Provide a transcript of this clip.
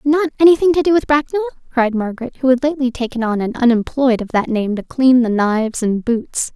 Not anything to do with Bracknell? Cried Margaret, who had lately taken on an unemployed of that name to clean the knives and boots.